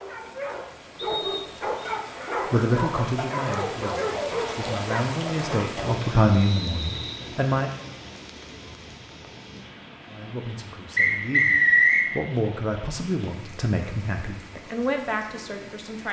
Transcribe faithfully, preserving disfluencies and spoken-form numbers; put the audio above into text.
With a little cottage of my own, with my lambs on the estate to occupy me in the morning, and my... my Robinson Crusoe in the evening, what more could I possibly want to make me happy? And went back to search for some